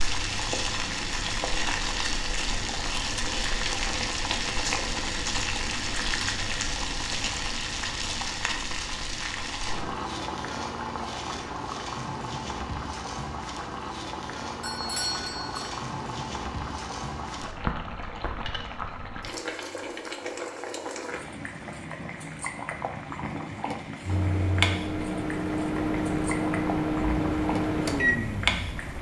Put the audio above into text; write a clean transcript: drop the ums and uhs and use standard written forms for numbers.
(no speech)